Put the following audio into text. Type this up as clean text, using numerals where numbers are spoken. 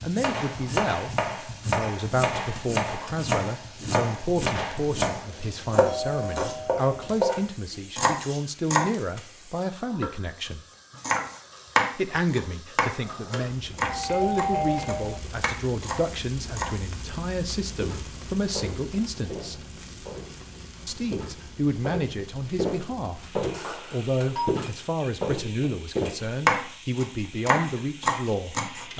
And then it would be Ralph, who was about to perform for Crasweller so important a portion of his final ceremony. Our close intimacy should be drawn still nearer by a family connection. It angered me to think that men should be so little reasonable as to draw deductions as to an entire system from a single instance. Steeves, who would manage it on his behalf, although, as far as Britannula was concerned, he would be beyond the reach of law,